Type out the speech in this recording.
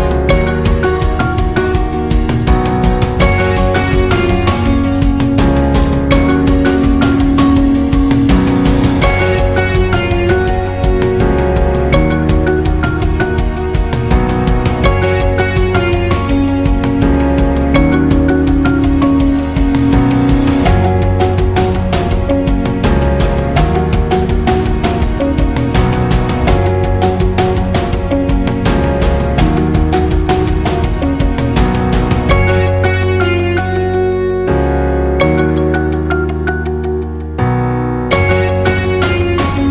(no speech)